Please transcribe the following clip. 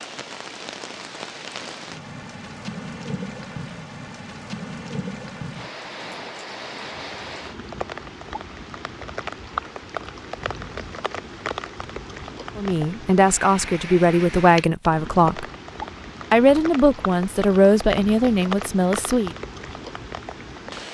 Me and ask Oscar to be ready with the wagon at 5 o'clock. I read in a book once that a rose by any other name would smell as sweet.